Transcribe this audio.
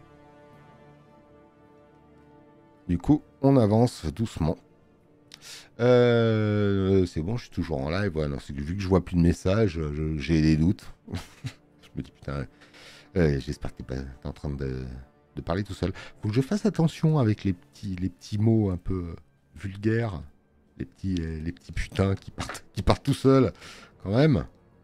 Du coup, on avance doucement. C'est bon, je suis toujours en live. Ouais, non, vu que je vois plus de messages, j'ai des doutes. Je me dis, putain, j'espère que tu n'es pas en train de parler tout seul. Faut que je fasse attention avec les petits mots un peu vulgaires. Les petits putains qui partent tout seuls, quand même.